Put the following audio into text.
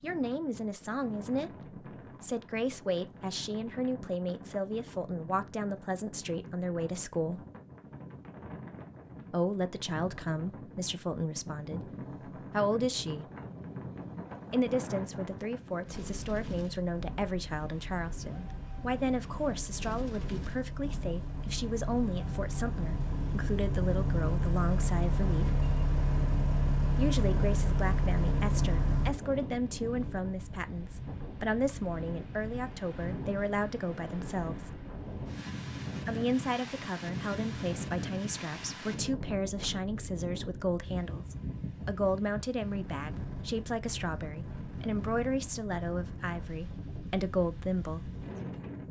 "Your name is in a song, isn't it?" said Grace Waite as she and her new playmate Sylvia Fulton walked down the pleasant street on their way to school. "Oh, let the child come," Mr. Fulton responded. "How old is she?" In the distance were the 3 forts whose historic names were known to every child in Charleston. Why then, of course, Estralla would be perfectly safe if she was only at Fort Sumter, concluded the little girl with a long sigh of relief. Usually Grace's black mammy, Esther, escorted them to and from Miss Patten's, but on this morning in early October they were allowed to go by themselves. On the inside of the cover, held in place by tiny straps, were 2 pairs of shining scissors with gold handles, a gold-mounted emery bag shaped like a strawberry, an embroidery stiletto of ivory, and a gold thimble.